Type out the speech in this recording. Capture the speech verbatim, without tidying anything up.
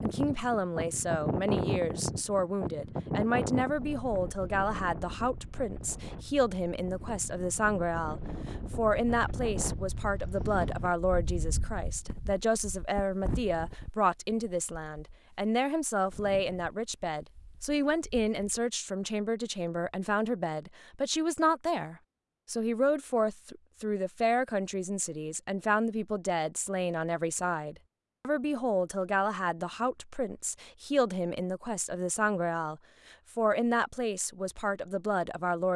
and King Pellam lay so many years, sore wounded, and might never be whole till Galahad the Haut Prince healed him in the quest of the Sangreal, for in that place was part of the blood of our Lord Jesus Christ, that Joseph of Arimathea brought into this land, and there himself lay in that rich bed. So he went in and searched from chamber to chamber, and found her bed, but she was not there. So he rode forth th- through the fair countries and cities, and found the people dead, slain on every side. Never behold till Galahad the Haut Prince healed him in the quest of the Sangreal, for in that place was part of the blood of our Lord